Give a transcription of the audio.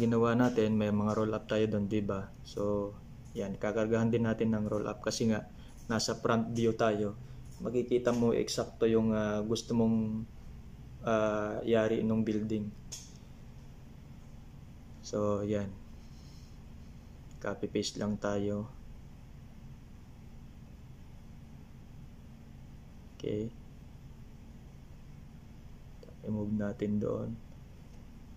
ginawa natin, may mga roll up tayo doon, diba? So yan, kakargahan din natin ng roll up kasi nga nasa front view tayo. Makikita mo eksakto yung gusto mong yari nung building. So yan, copy paste lang tayo. Okay, i-move natin doon.